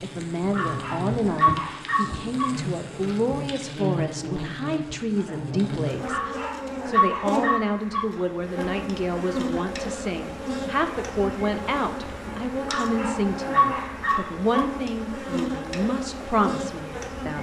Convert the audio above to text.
As the man went on and on, he came into a glorious forest with high trees and deep lakes. So they all went out into the wood where the nightingale was wont to sing. Half the court went out. I will come and sing to you. But one thing you must promise me.